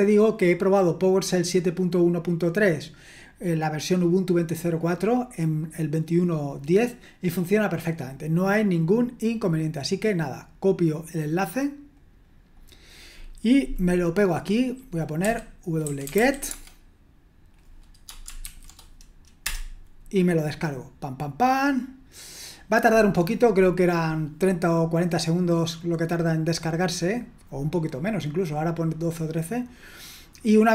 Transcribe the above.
Te digo que he probado PowerShell 7.1.3, la versión Ubuntu 20.04 en el 21.10 y funciona perfectamente, no hay ningún inconveniente. Así que nada, copio el enlace y me lo pego aquí. Voy a poner wget y me lo descargo. Pam, pam, pam. Va a tardar un poquito, creo que eran 30 o 40 segundos lo que tarda en descargarse, o un poquito menos incluso, ahora pone 12 o 13. Y una